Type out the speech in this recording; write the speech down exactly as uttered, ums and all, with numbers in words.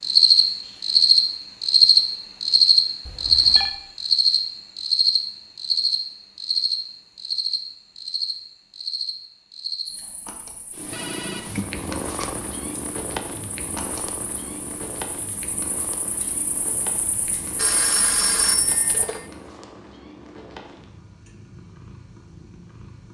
(no speech)